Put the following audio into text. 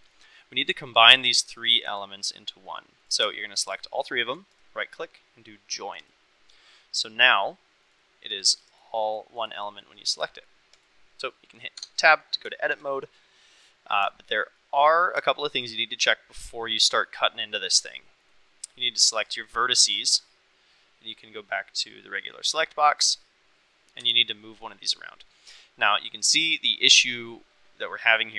We need to combine these 3 elements into one. So you're going to select all 3 of them, right-click, and do join. So now it is all one element when you select it. So you can hit Tab to go to edit mode, but there are a couple of things you need to check before you start cutting into this thing. You need to select your vertices, and you can go back to the regular select box, and you need to move one of these around. Now you can see the issue that we're having here